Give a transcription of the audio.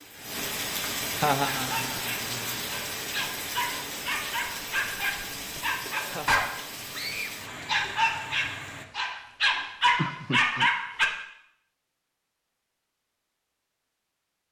(no speech)